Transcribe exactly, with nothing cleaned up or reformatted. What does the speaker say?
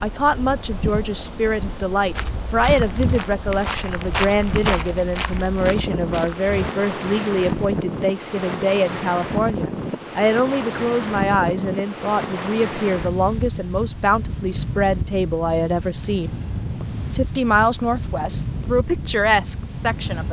I caught much of George's spirit of delight, for I had a vivid recollection of the grand dinner given in commemoration of our very first legally appointed Thanksgiving Day in California. I had only to close my eyes, and in thought would reappear the longest and most bountifully spread table I had ever seen. Fifty miles northwest, through a picturesque section of